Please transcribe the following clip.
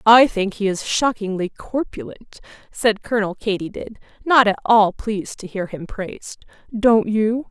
"I think he is shockingly corpulent," said Colonel Katydid, not at all pleased to hear him praised. "Don't you?"